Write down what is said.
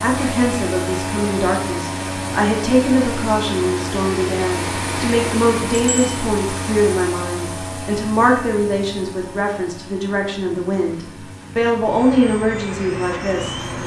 Apprehensive of this coming darkness, I had taken the precaution when the storm began to make the most dangerous points clear in my mind, and to mark their relations with reference to the direction of the wind, available only in emergencies like this,